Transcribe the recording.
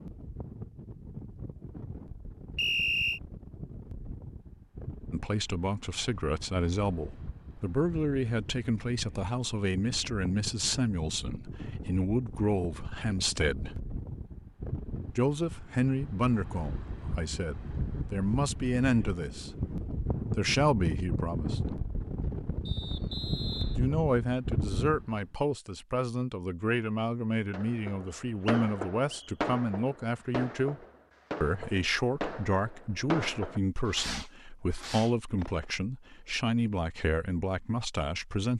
and placed a box of cigarettes at his elbow. The burglary had taken place at the house of a Mr. and Mrs. Samuelson in Wood Grove, Hampstead. "Joseph Henry Bundercombe," I said, "there must be an end to this." "There shall be," he promised. "You know I've had to desert my post as president of the Great Amalgamated Meeting of the Free Women of the West to come and look after you two?" A short, dark, Jewish-looking person with olive complexion, shiny black hair, and black mustache presented